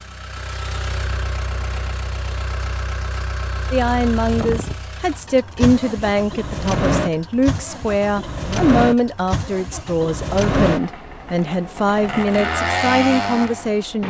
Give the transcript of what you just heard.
The ironmongers had stepped into the bank at the top of St. Luke's Square a moment after its doors opened, and had 5 minutes' exciting conversation